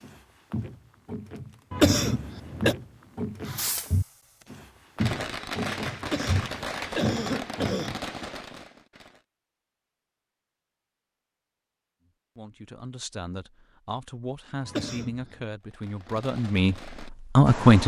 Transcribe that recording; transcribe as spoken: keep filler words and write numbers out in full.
I want you to understand that after what has this evening occurred between your brother and me, our acquaintance